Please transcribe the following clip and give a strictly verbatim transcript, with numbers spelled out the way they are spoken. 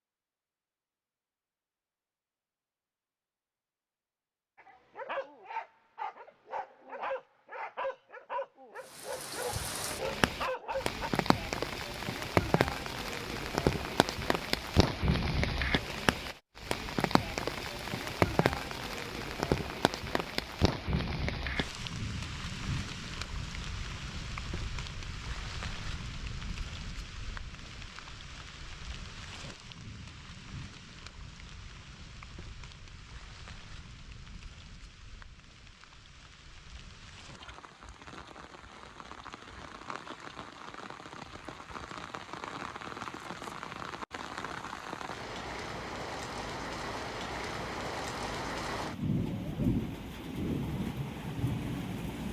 (no speech)